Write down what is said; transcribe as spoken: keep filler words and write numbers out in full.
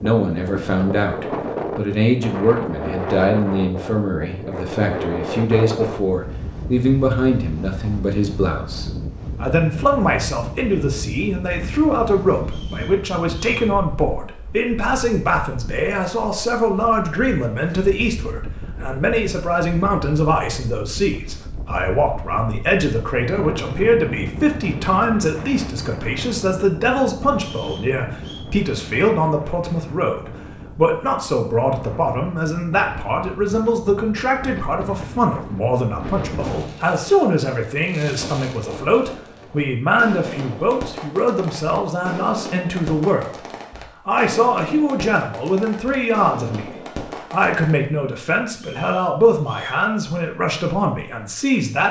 No one ever found out, but an aged workman had died in the infirmary of the factory a few days before, leaving behind him nothing but his blouse. I then flung myself into the sea, and they threw out a rope, by which I was taken on board. In passing Baffin's Bay I saw several large Greenlandmen to the eastward, and many surprising mountains of ice in those seas. I walked round the edge of the crater, which appeared to be fifty times at least as capacious as the Devil's Punch Bowl near Petersfield on the Portsmouth road, but not so broad at the bottom, as in that part it resembles the contracted part of a funnel more than a punch bowl. As soon as everything in his stomach was afloat, we manned a few boats who rowed themselves and us into the world. I saw a huge animal within three yards of me. I could make no defence, but held out both my hands when it rushed upon me, and seized that